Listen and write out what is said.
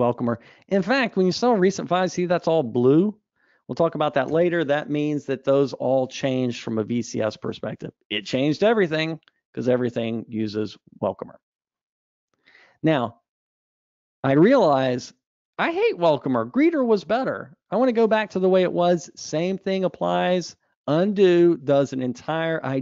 welcomer. In fact, when you saw recent 5, see that's all blue. We'll talk about that later. That means that those all changed from a VCS perspective. It changed everything because everything uses welcomer. Now, I realize I hate welcomer. Greeter was better. I want to go back to the way it was. Same thing applies. Undo does an entire